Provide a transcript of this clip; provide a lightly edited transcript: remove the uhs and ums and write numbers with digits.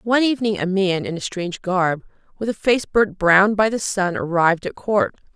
One evening, a man in a strange garb, with a face burnt brown by the sun, arrived at court.